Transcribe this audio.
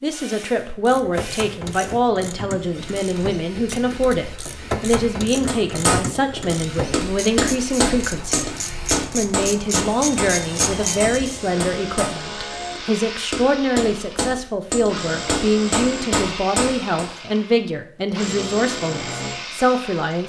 This is a trip well worth taking by all intelligent men and women who can afford it, and it is being taken by such men and women with increasing frequency. Cameron made his long journey with a very slender equipment, his extraordinarily successful fieldwork being due to his bodily health and vigor and his resourcefulness, self-reliance,